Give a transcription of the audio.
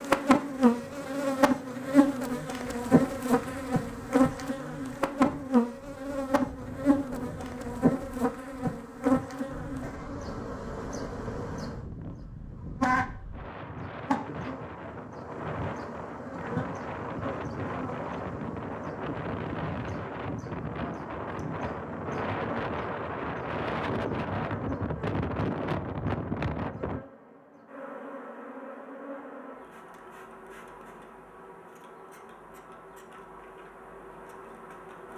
(no speech)